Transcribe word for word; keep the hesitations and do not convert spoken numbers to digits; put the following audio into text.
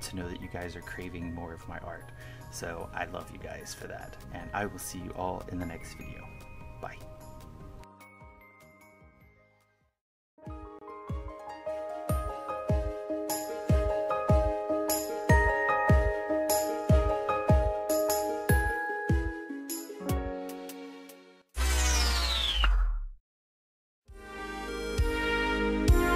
to know that you guys are craving more of my art. So I love you guys for that, and I will see you all in the next video. Bye.